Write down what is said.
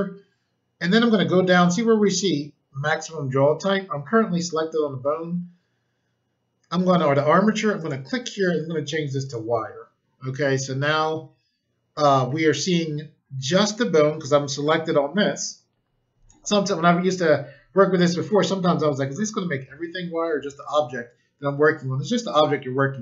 And then I'm going to go down, see where we see maximum draw type. I'm currently selected on the bone. I'm going to the armature. I'm going to click here and I'm going to change this to wire. Okay, so now we are seeing just the bone because I'm selected on this. Sometimes when I used to work with this before, sometimes I was like, is this going to make everything wire or just the object that I'm working on? It's just the object you're working on.